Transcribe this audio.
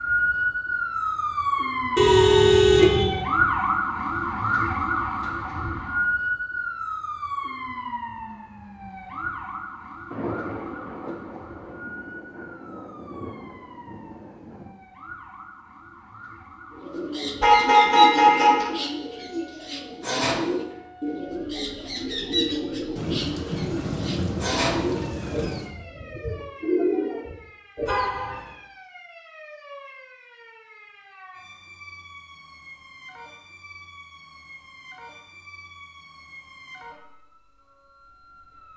(no speech)